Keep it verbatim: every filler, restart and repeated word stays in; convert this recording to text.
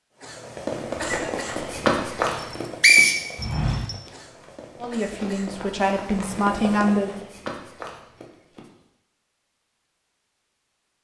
Earlier feelings which I had been smarting under.